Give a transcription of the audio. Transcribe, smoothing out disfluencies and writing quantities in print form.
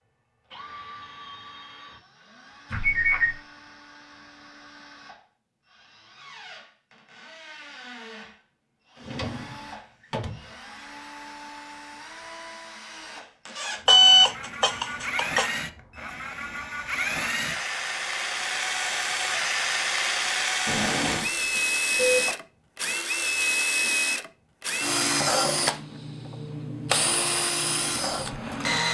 (no speech)